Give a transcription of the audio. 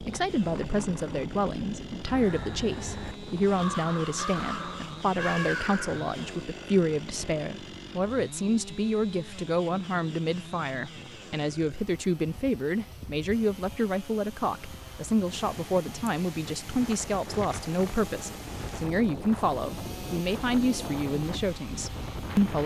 Excited by the presence of their dwellings, tired of the chase, the Hurons now made a stand and fought around their council lodge with the fury of despair. However, it seems to be your gift to go unharmed amid fire, and as you have hitherto been favored, Major, you have left your rifle at a cock. A single shot before the time would be just 20 scalps lost to no purpose. Singer, you can follow. We may find use for you in the shootings.